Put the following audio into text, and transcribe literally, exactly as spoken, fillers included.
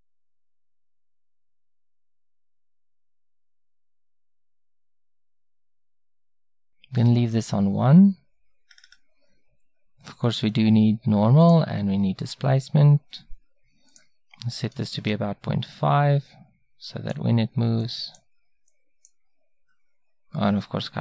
Then leave this on one. Of course, we do need normal and we need displacement. Set this to be about zero point five so that when it moves, oh, and of course